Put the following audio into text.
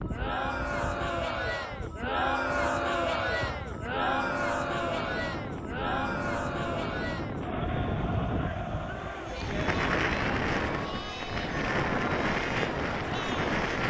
(no speech)